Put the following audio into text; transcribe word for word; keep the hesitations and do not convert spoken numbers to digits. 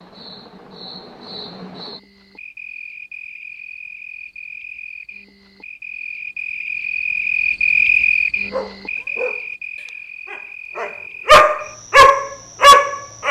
(no speech)